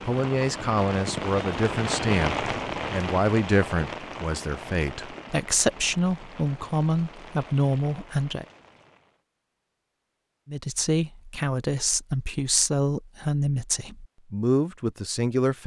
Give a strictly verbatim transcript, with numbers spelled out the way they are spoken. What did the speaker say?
Poligny's colonists were of a different stamp, and widely different was their fate. Exceptional, uncommon, abnormal, and timidity, cowardice, and pusillanimity. Moved with the singular